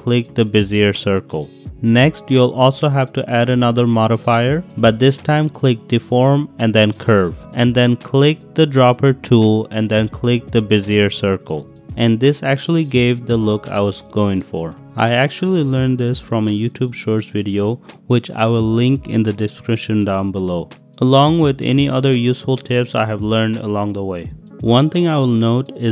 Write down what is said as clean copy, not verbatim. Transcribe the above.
click the Bezier circle. Next, you'll also have to add another modifier, but this time click Deform and then Curve, and then click the dropper tool and then click the Bezier circle. And this actually gave the look I was going for. I actually learned this from a YouTube Shorts video, which I will link in the description down below, along with any other useful tips I have learned along the way. One thing I will note is